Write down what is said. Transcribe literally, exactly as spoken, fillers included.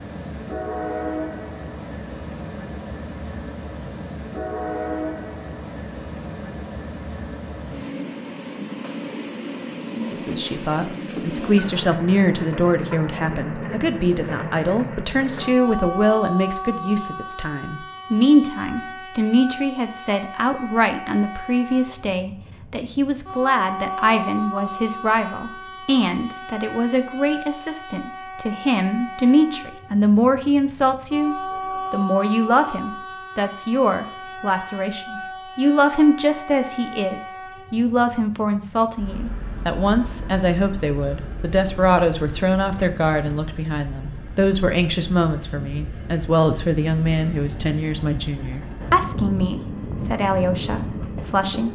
She thought, and squeezed herself nearer to the door to hear what happened. A good bee does not idle, but turns to with a will and makes good use of its time. Meantime, Dmitri had said outright on the previous day that he was glad that Ivan was his rival, and that it was a great assistance to him, Dmitri. And the more he insults you, the more you love him. That's your laceration. You love him just as he is. You love him for insulting you. At once, as I hoped they would, the desperadoes were thrown off their guard and looked behind them. Those were anxious moments for me, as well as for the young man who was ten years my junior. Asking me, said Alyosha, flushing.